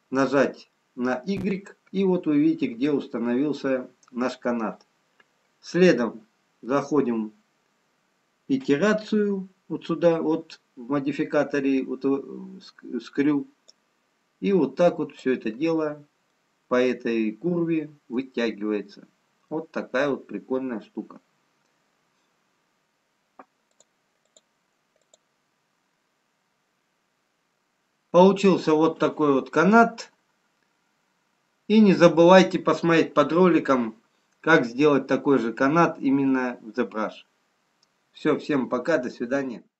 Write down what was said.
нажать на Y, и вот вы видите, где установился наш канат. Следом заходим в итерацию, вот сюда, вот в модификаторе, вот скрю. И вот так вот все это дело по этой курве вытягивается. Вот такая вот прикольная штука. Получился вот такой вот канат. И не забывайте посмотреть под роликом, как сделать такой же канат именно в ZBrush. Все, всем пока, до свидания.